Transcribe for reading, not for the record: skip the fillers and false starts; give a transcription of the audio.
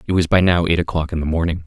It was by now 8 o'clock in the morning.